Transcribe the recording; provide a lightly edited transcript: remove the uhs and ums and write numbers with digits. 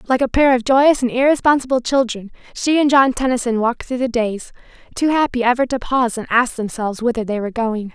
Like a pair of joyous and irresponsible children, she and John Tennyson walked through the days, too happy ever to pause and ask themselves whither they were going.